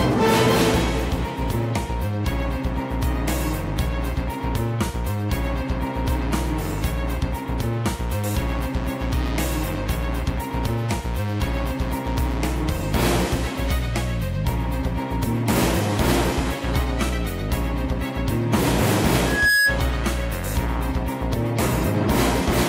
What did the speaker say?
(no speech)